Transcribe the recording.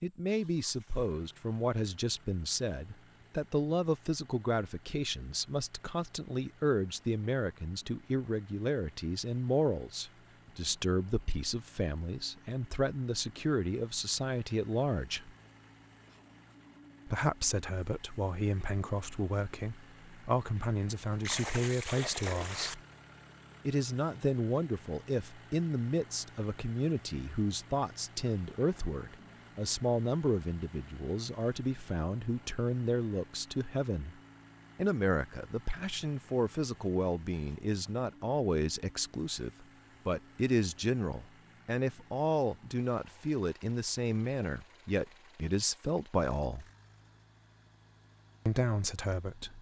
It may be supposed from what has just been said that the love of physical gratifications must constantly urge the Americans to irregularities in morals, disturb the peace of families, and threaten the security of society at large. Perhaps, said Herbert, while he and Pencroft were working, our companions have found a superior place to ours. It is not then wonderful if, in the midst of a community whose thoughts tend earthward, a small number of individuals are to be found who turn their looks to heaven. In America, the passion for physical well-being is not always exclusive, but it is general, and if all do not feel it in the same manner, yet it is felt by all. "Down," said Herbert.